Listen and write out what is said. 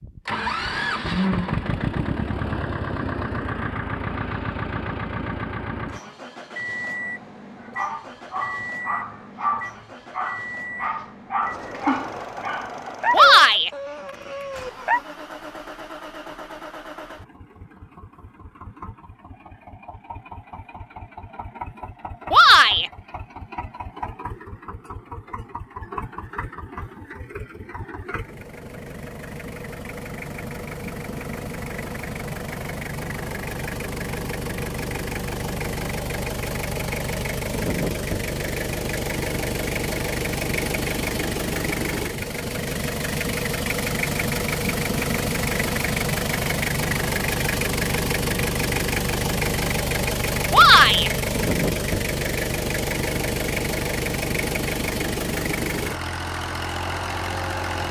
(no speech)